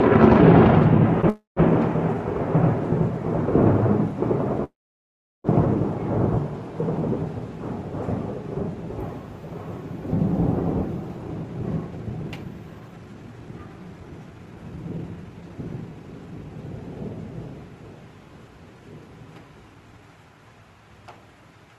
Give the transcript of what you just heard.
(no speech)